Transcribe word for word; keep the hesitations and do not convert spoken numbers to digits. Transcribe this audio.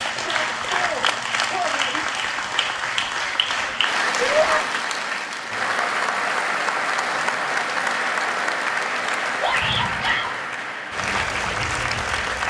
(no speech)